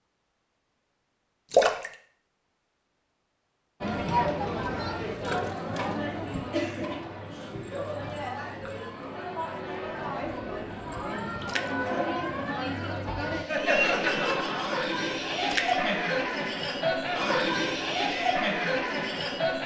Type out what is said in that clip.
(no speech)